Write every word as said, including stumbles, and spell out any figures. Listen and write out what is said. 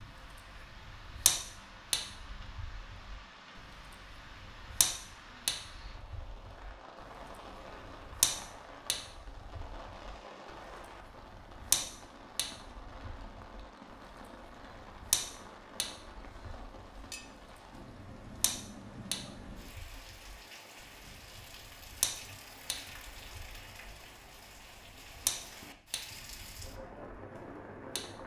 (no speech)